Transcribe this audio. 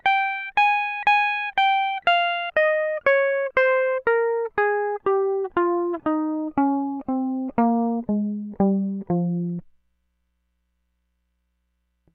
(no speech)